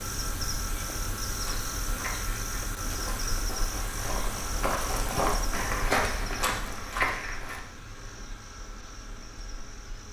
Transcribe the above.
(no speech)